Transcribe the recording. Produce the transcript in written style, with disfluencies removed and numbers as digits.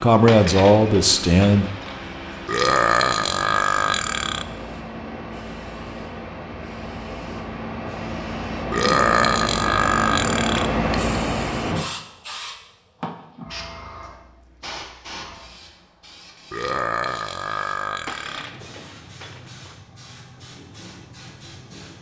Comrades all that stand